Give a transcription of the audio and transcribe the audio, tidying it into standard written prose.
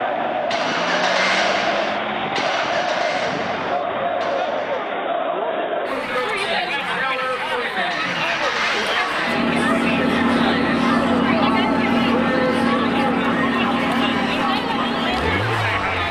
(no speech)